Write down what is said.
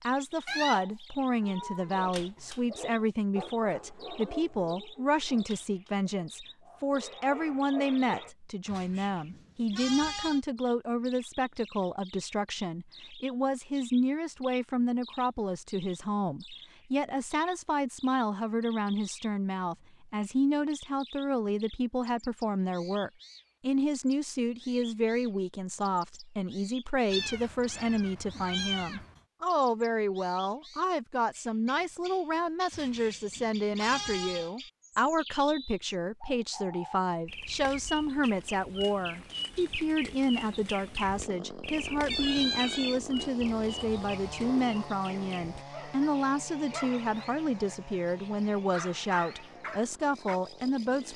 As the flood pouring into the valley sweeps everything before it, the people, rushing to seek vengeance, forced everyone they met to join them. He did not come to gloat over the spectacle of destruction. It was his nearest way from the necropolis to his home. Yet a satisfied smile hovered around his stern mouth as he noticed how thoroughly the people had performed their work. In his new suit, he is very weak and soft, an easy prey to the first enemy to find him. "Oh, very well. I've got some nice little round messengers to send in after you." Our colored picture, page 35, shows some hermits at war. He peered in at the dark passage, his heart beating as he listened to the noise made by the two men crawling in, and the last of the two had hardly disappeared when there was a shout, a scuffle, and the boat's